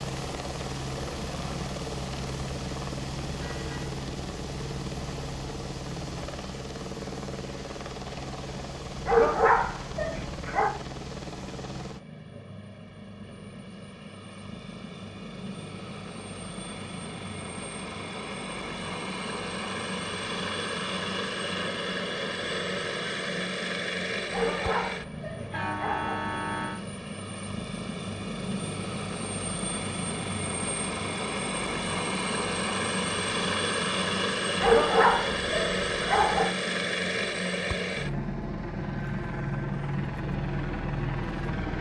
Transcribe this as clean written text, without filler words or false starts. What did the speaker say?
(no speech)